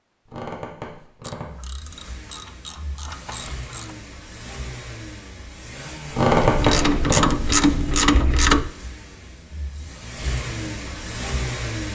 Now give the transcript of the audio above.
(no speech)